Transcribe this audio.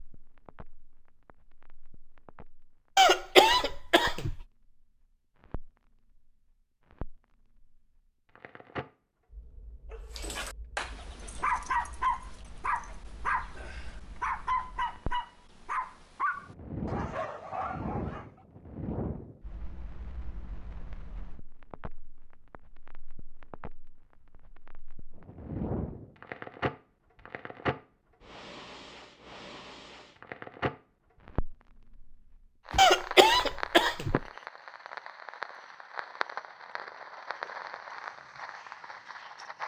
(no speech)